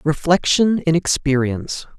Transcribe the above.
Reflection and experience.